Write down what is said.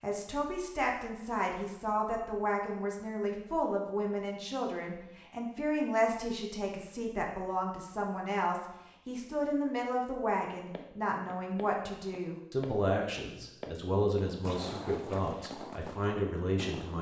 As Toby stepped inside he saw that the wagon was nearly full of women and children, and fearing lest he should take a seat that belonged to some one else, he stood in the middle of the wagon, not knowing what to do. Simple actions, as well as in his most secret thoughts, I find a relation to my